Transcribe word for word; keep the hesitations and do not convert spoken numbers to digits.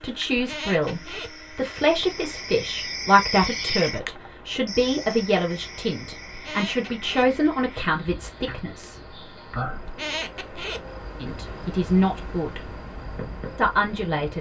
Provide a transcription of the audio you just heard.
To choose brill. The flesh of this fish, like that of turbot, should be of a yellowish tint, and should be chosen on account of its thickness. It is not good. Are undulated.